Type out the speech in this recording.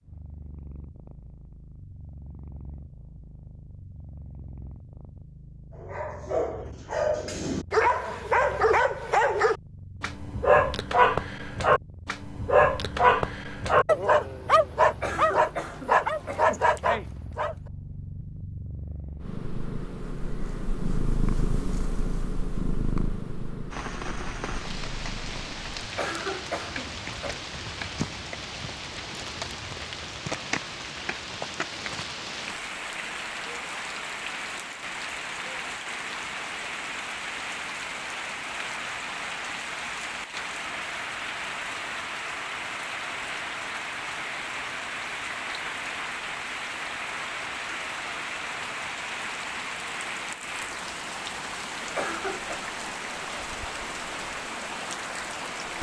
(no speech)